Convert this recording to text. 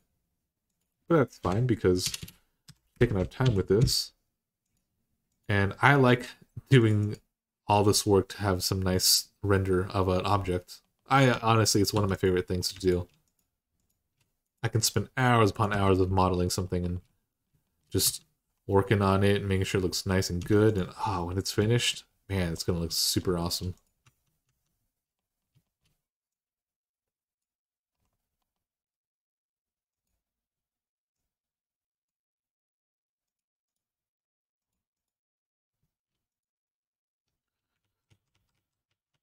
But that's fine because we're taking our time with this. And I like doing all this work to have some nice render of an object. Honestly, it's one of my favorite things to do. I can spend hours upon hours of modeling something and just working on it and making sure it looks nice and good. And when it's finished, man, it's going to look super awesome.